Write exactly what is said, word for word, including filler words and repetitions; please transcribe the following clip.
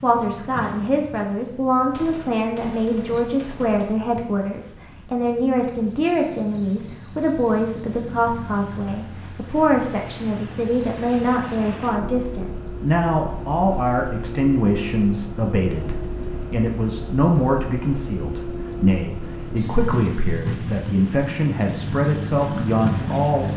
Walter Scott and his brothers belonged to a clan that made George's Square their headquarters, and their nearest and dearest enemies were the boys of the Cross Causeway, a poorer section of the city that lay not very far distant. Now all our extenuations abated, and it was no more to be concealed. Nay, it quickly appeared that the infection had spread itself beyond all